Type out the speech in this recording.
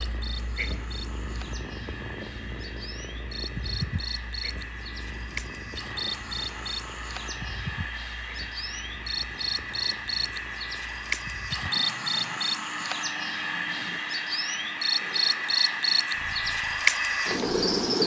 (no speech)